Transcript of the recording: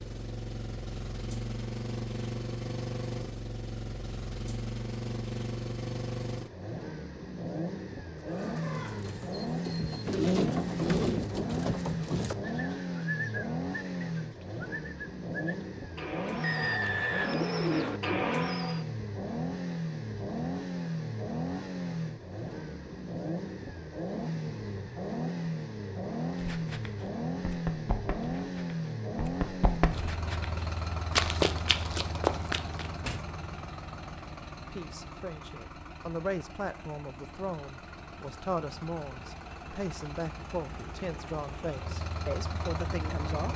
Peace, friendship. On the raised platform of the throne was Tardos Mons, pacing back and forth with tense, drawn face. Days before the thing comes off.